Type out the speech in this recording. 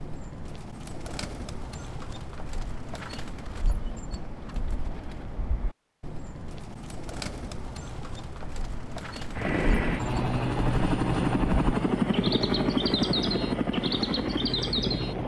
(no speech)